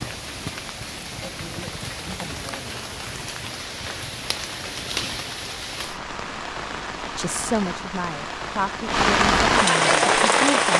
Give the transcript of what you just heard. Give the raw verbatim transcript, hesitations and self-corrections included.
Just so much admired. Coffee,